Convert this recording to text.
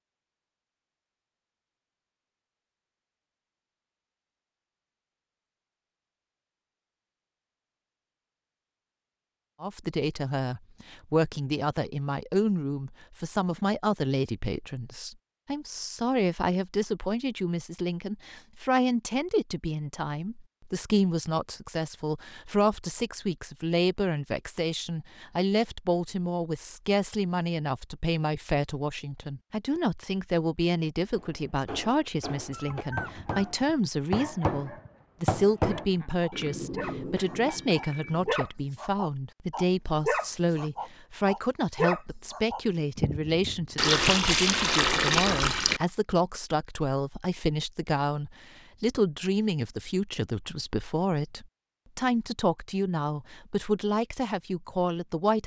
Off the day to her, working the other in my own room for some of my other lady patrons. "I'm sorry if I have disappointed you, Mrs. Lincoln, for I intended to be in time." The scheme was not successful, for after 6 weeks of labour and vexation, I left Baltimore with scarcely money enough to pay my fare to Washington. "I do not think there will be any difficulty about charges, Mrs. Lincoln. My terms are reasonable." The silk had been purchased, but a dressmaker had not yet been found. The day passed slowly, for I could not help but speculate in relation to the appointed interview for the morrow. As the clock struck 12, I finished the gown, little dreaming of the future that was before it. "Time to talk to you now, but would like to have you call at the White